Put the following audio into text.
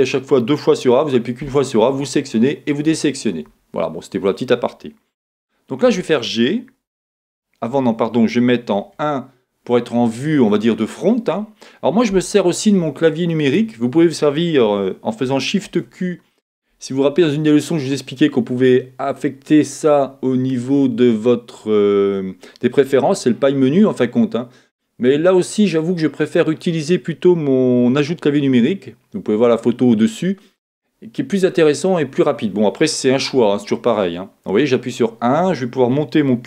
À chaque fois 2 fois sur A, vous n'avez plus qu'1 fois sur A, vous sélectionnez et vous désélectionnez. Voilà, bon, c'était pour la petite aparté. Donc là, je vais faire G. Avant, non, pardon, je vais mettre en 1 pour être en vue, on va dire, de front. Hein. Alors moi, je me sers aussi de mon clavier numérique. Vous pouvez vous servir en faisant Shift Q. Si vous vous rappelez, dans une des leçons, je vous expliquais qu'on pouvait affecter ça au niveau de votre des préférences. C'est le paille menu, en fin de compte. Hein. Mais là aussi, j'avoue que je préfère utiliser plutôt mon ajout de clavier numérique. Vous pouvez voir la photo au-dessus, qui est plus intéressant et plus rapide. Bon, après, c'est un choix, hein, c'est toujours pareil. Hein. Vous voyez, j'appuie sur 1, je vais pouvoir monter mon